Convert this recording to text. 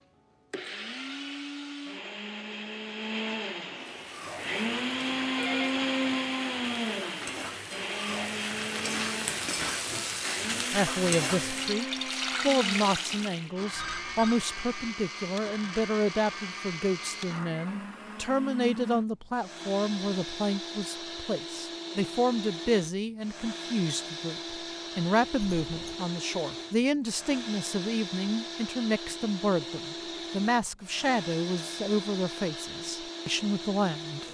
Halfway of this tree, full of knots and angles, almost perpendicular and better adapted for goats than men, terminated on the platform where the plank was placed. They formed a busy and confused group, in rapid movement on the shore. The indistinctness of evening intermixed and blurred them. The mask of shadow was over their faces, with the land.